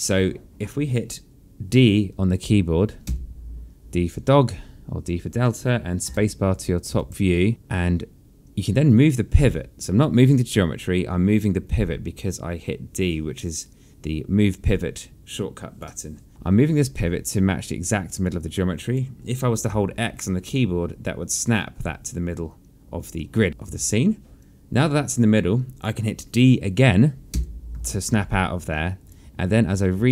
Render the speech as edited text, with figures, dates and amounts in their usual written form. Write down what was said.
So if we hit D on the keyboard, D for dog or D for delta, and spacebar to your top view, and you can then move the pivot. So I'm not moving the geometry, I'm moving the pivot because I hit D, which is the move pivot shortcut button. I'm moving this pivot to match the exact middle of the geometry. If I was to hold X on the keyboard, that would snap that to the middle of the grid of the scene. Now that that's in the middle, I can hit D again to snap out of there, and then as I